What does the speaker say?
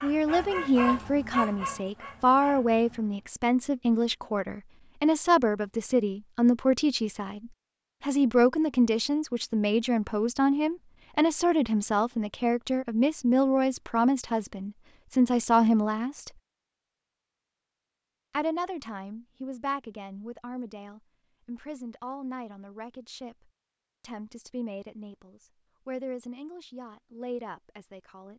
We are living here, for economy's sake, far away from the expensive English quarter, in a suburb of the city, on the Portici side. Has he broken the conditions which the Major imposed on him, and asserted himself in the character of Miss Milroy's promised husband, since I saw him last? At another time he was back again with Armadale, imprisoned all night on the wrecked ship. Attempt is to be made at Naples, where there is an English yacht laid up, as they call it,